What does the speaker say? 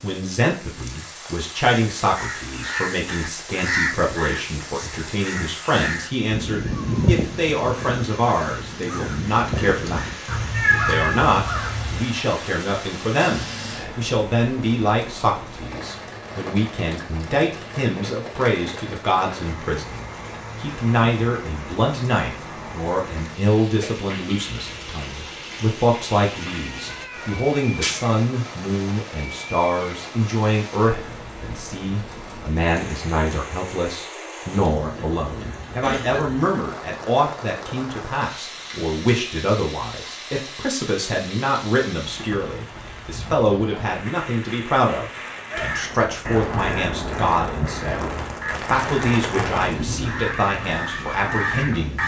When Xanthippe was chiding Socrates for making scanty preparation for entertaining his friends, he answered, "If they are friends of ours, they will not care for that. If they are not, we shall care nothing for them. We shall then be like Socrates, when we can indite hymns of praise to the gods in prison, keep neither a blunt knife nor an ill-disciplined looseness of tongue. With books like these, beholding the sun, moon, and stars, enjoying earth and sea, a man is neither helpless nor alone. Have I ever murmured at aught that came to pass, or wished it otherwise? If Chrysippus had not written obscurely, this fellow would have had nothing to be proud of, and stretched forth my hands to God and said, "The faculties which I received at thy hands for apprehending